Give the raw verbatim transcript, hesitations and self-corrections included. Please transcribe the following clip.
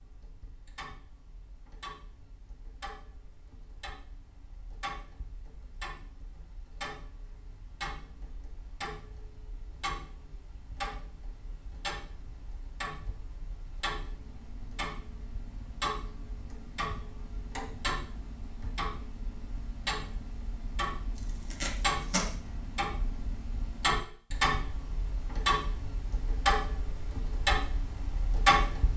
(no speech)